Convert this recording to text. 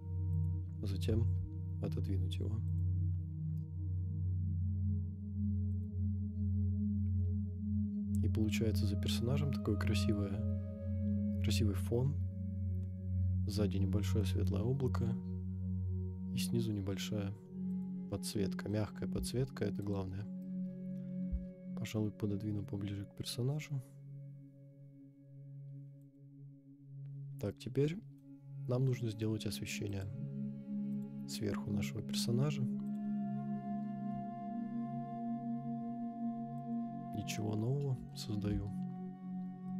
а затем отодвинуть его. И получается за персонажем такой красивый фон. Сзади небольшое светлое облако. И снизу небольшая подсветка. Мягкая подсветка, это главное. Пожалуй, пододвину поближе к персонажу. Так, теперь нам нужно сделать освещение сверху нашего персонажа. Ничего нового, создаю